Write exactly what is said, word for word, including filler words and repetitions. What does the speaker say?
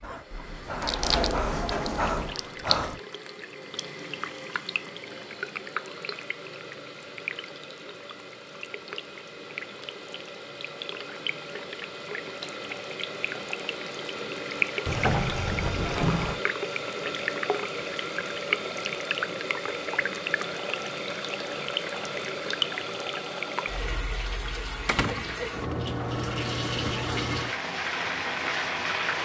(no speech)